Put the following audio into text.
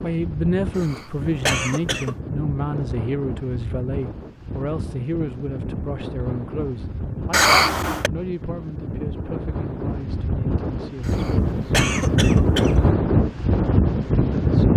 By benevolent provision of nature, no man is a hero to his valet, or else the heroes would have to brush their own clothes. No department appears perfectly wise to the intimacy of its workers.